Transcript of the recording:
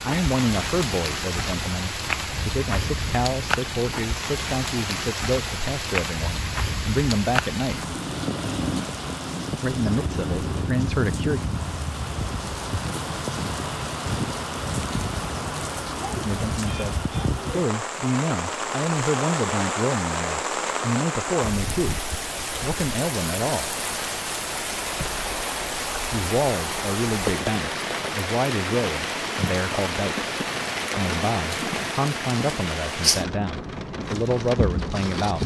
I am wanting a herd boy, ladies and gentlemen, to take my 6 cows, 6 horses, 6 donkeys, and 6 goats to pasture every morning, and bring them back at night. Right in the midst of it, Franz heard a curious... The gentleman said, "Billy, do you know, I only heard one of the giants roaring there, and the night before only 2. What can ail them at all? These walls are really great banks, as wide as roads, and they are called dikes." And by, Hans climbed up on the dike and sat down. The little brother was playing about,